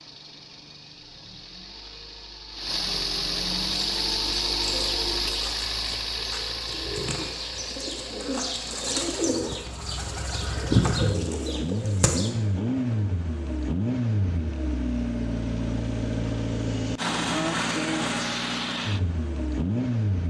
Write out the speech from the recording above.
(no speech)